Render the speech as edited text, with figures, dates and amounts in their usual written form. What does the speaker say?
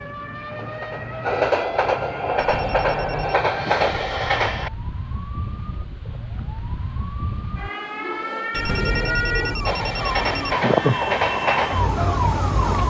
(no speech)